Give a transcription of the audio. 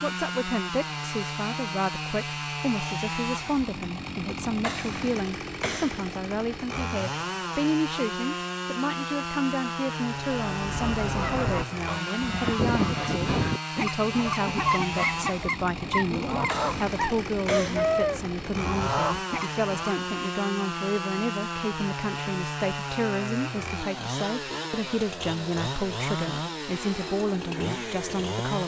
"What's up with him, Dick?" says father, rather quick, almost as if he was fond of him, and had some natural feeling. Sometimes I really think he had. "Been any shooting? But mightn't you have come down here from the Turon on Sundays and holidays now and then, and had a yarn with us all?" He told me how he'd gone back to say goodbye to Jeanie, how the poor girl went in fits and he couldn't leave her. "You fellows don't think we're going on for ever and ever, keeping the country in a state of terrorism, as the papers say?" I got ahead of Jim when I pulled trigger and sent a ball into him just under the collar